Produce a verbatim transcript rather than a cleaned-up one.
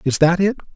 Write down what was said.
Is that it?